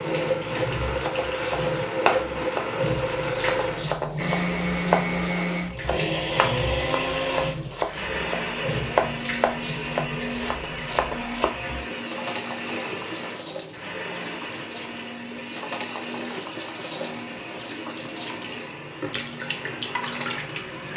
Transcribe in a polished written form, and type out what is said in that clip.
(no speech)